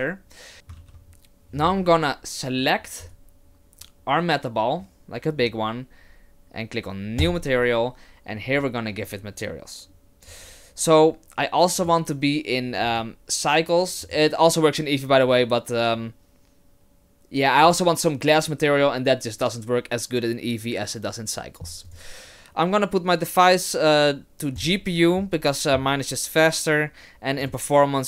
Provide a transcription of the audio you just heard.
Now I'm gonna select our meta ball, like a big one, and click on new material, and here we're gonna give it materials. So I also want to be in cycles. It also works in Eevee, by the way, but yeah, I also want some glass material, and that just doesn't work as good in Eevee as it does in cycles. I'm gonna put my device to GPU because mine is just faster, and in performance